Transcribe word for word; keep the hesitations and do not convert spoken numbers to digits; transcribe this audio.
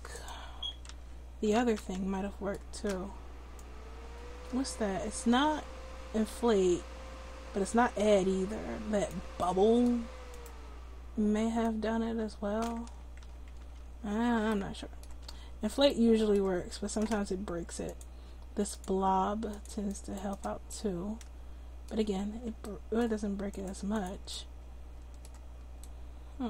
the other thing might have worked too. What's that? It's not inflate, but it's not add either. That bubble may have done it as well. I'm not sure. Inflate usually works, but sometimes it breaks it. This blob tends to help out too, but again, it, it doesn't break it as much. Hmm.